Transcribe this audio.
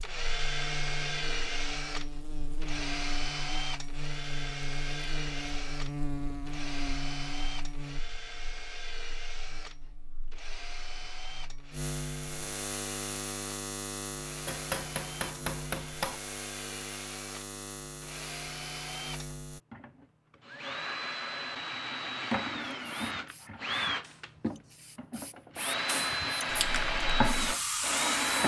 (no speech)